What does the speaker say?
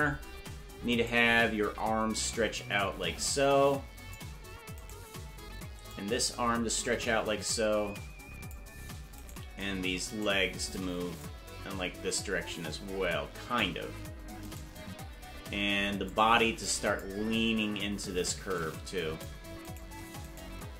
need to have your arms stretch out like so. And this arm to stretch out like so. And these legs to move in like this direction as well, kind of. And the body to start leaning into this curve too.